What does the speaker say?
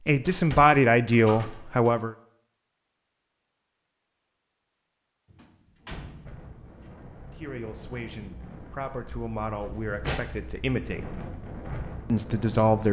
A disembodied ideal, however, material suasion proper to a model we are expected to imitate, to dissolve their